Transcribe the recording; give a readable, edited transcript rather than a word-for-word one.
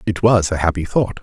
It was a happy thought.